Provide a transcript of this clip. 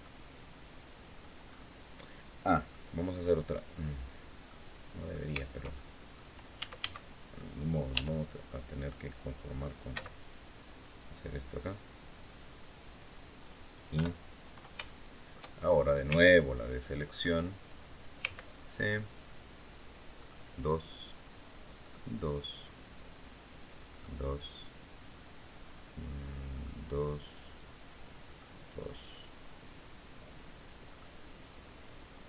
Vamos a hacer otra. No debería, pero no vamos a tener que conformar con hacer esto acá. Y ahora de nuevo la de selección C 2 2 2 2 2